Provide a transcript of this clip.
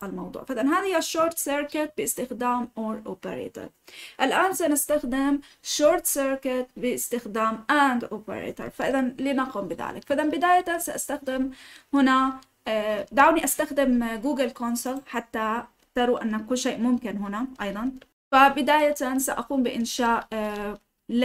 الموضوع. فإذا هذه الشورت سيركت باستخدام OR operator. الآن سنستخدم شورت سيركت باستخدام AND operator. فإذا لنقوم بذلك. فإذا بداية سأستخدم هنا دعوني أستخدم جوجل كونسول حتى تروا أن كل شيء ممكن هنا أيضا. فبداية سأقوم بإنشاء